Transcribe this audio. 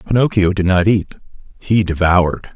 Pinocchio did not eat. He devoured.